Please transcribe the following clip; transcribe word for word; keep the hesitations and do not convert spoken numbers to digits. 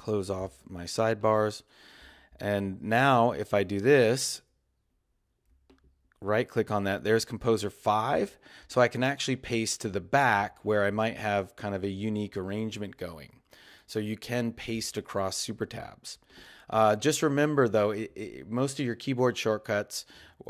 close off my sidebars. And now if I do this, right click on that, there's Composer five. So I can actually paste to the back where I might have kind of a unique arrangement going. So you can paste across super tabs. Uh, just remember though, it, it, most of your keyboard shortcuts